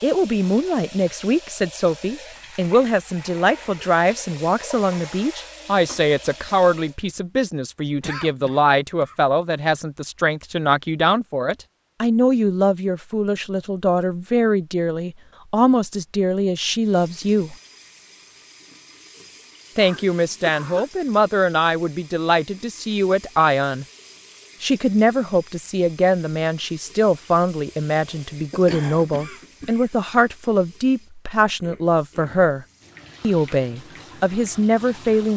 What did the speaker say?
"It will be moonlight next week," said Sophie, "and we'll have some delightful drives and walks along the beach." "I say it's a cowardly piece of business for you to give the lie to a fellow that hasn't the strength to knock you down for it." "I know you love your foolish little daughter very dearly, almost as dearly as she loves you." "Thank you, Miss Stanhope, and Mother and I would be delighted to see you at Ion." She could never hope to see again the man she still fondly imagined to be good and noble, and with a heart full of deep, passionate love for her. He obeyed. Of his never failing